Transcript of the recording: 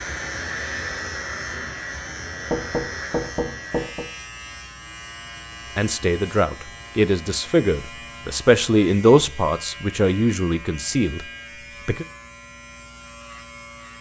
and stay the drought. It is disfigured, especially in those parts which are usually concealed,